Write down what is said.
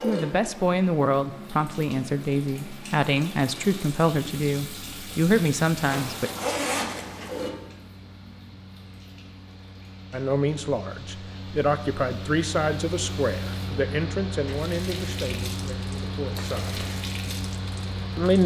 "You are the best boy in the world," promptly answered Daisy, adding, as truth compelled her to do, "You hurt me sometimes, but..." By no means large, it occupied 3 sides of a square, the entrance and one end of the stable, the fourth side.